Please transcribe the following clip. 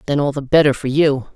then all the better for you.